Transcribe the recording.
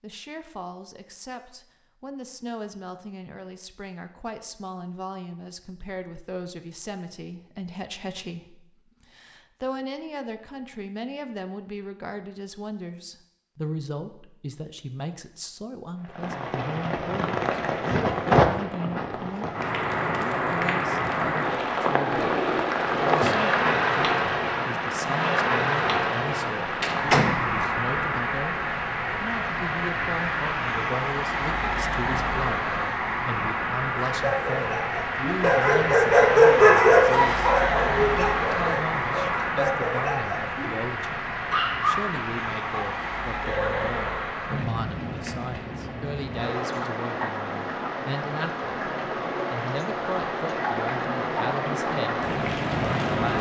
The sheer falls, except when the snow is melting in early spring, are quite small in volume as compared with those of Yosemite and Hetch Hetchy, though in any other country many of them would be regarded as wonders. The result is that she makes it so unpleasant for her to his blood, and with unblushing folly really denies the severity of disease. Dr. Talmash is the Barnum of theology. Surely we may call Dr. Monroe the Barnum of science. Early days was a working man and an athlete, and never quite got the idea out of his head that running away